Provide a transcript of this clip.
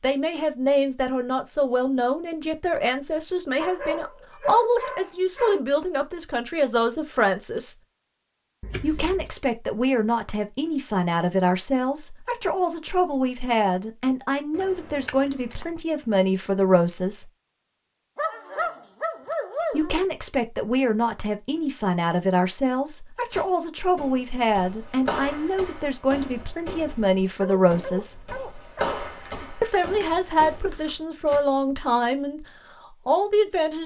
They may have names that are not so well known, and yet their ancestors may have been almost as useful in building up this country as those of Francis. You can't expect that we are not to have any fun out of it ourselves, after all the trouble we've had, and I know that there's going to be plenty of money for the Rosas. You can't expect that we are not to have any fun out of it ourselves, after all the trouble we've had, and I know that there's going to be plenty of money for the Rosas. The family has had possessions for a long time, and all the advantages